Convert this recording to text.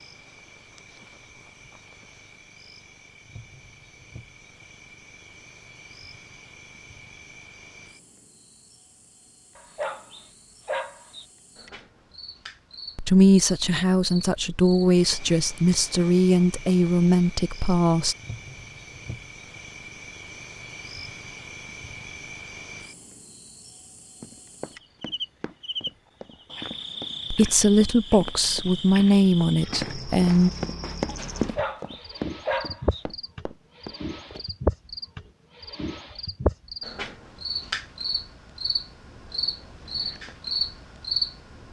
To me, such a house and such a doorway suggest mystery and a romantic past. It's a little box with my name on it, and